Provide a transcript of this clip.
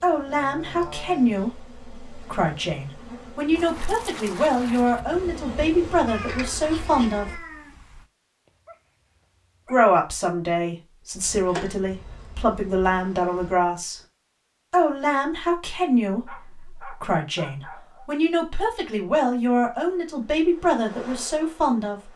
"Oh, Lamb, how can you?" cried Jane, "when you know perfectly well you're our own little baby brother that we're so fond of." "Grow up some day," said Cyril bitterly, plumping the lamb down on the grass. "Oh, Lamb, how can you?" cried Jane, "when you know perfectly well you're our own little baby brother that we're so fond of."